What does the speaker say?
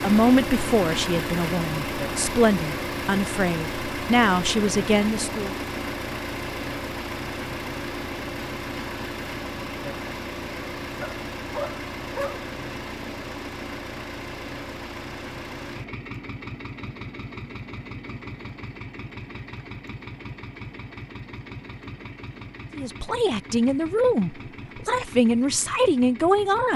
A moment before she had been a woman, splendid, unafraid. Now she was again the school. He is play acting in the room, laughing and reciting and going on.